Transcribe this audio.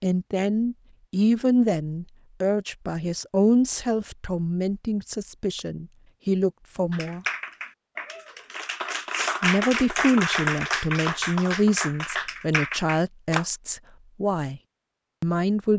And then, even then, urged by his own self-tormenting suspicion, he looked for more. Never be foolish enough to mention your reasons when a child asks why. The mind will